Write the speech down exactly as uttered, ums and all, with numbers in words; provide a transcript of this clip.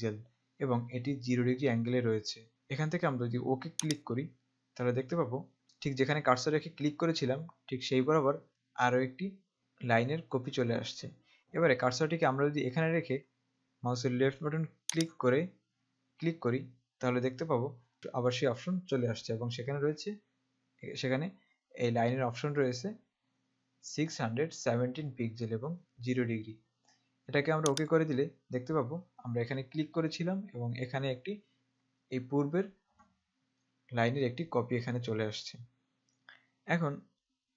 এবং এটি zero degree অ্যাঙ্গেলে রয়েছে। এখান থেকে আমরা যদি ওকে ক্লিক করি তাহলে দেখতে পাবো ঠিক যেখানে কার্সর রেখে ক্লিক করেছিলাম ঠিক সেই বরাবর আরও একটি লাইনের কপি চলে আসছে। এবারে কার্সরটিকে আমরা যদি এখানে রেখে মাউসের লেফট বাটন ক্লিক করে ক্লিক করি তাহলে দেখতে পাবো আবার সেই অপশন চলে আসছে এবং সেখানে রয়েছে সেখানে এই লাইনের অপশন রয়েছে সিক্স হান্ড্রেড সেভেন্টিন পিক্সেল এবং জিরো ডিগ্রি। এটাকে আমরা ওকে করে দিলে দেখতে পাবো আমরা এখানে ক্লিক করেছিলাম এবং এখানে একটি এই পূর্বের লাইনের একটি কপি এখানে চলে আসছে। এখন